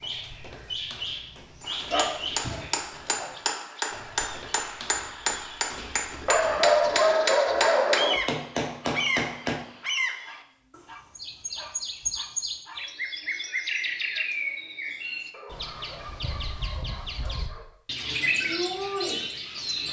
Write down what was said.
(no speech)